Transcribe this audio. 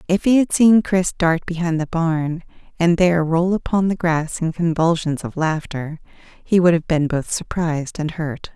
If he had seen Chris dart behind the barn and there roll upon the grass in convulsions of laughter, he would have been both surprised and hurt.